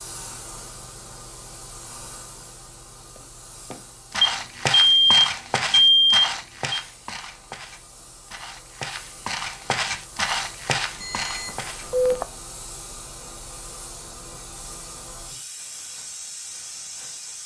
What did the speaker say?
(no speech)